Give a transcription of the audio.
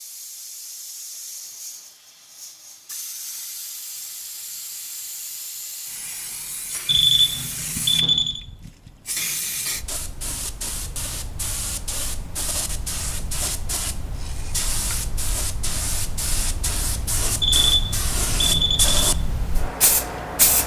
(no speech)